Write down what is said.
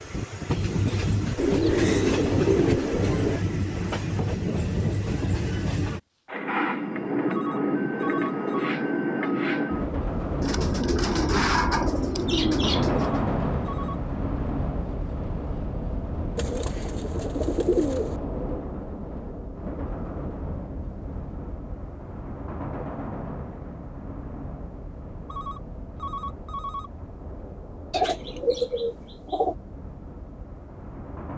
(no speech)